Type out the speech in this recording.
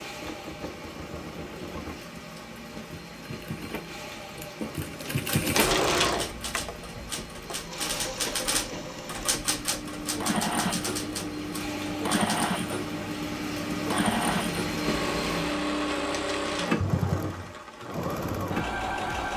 (no speech)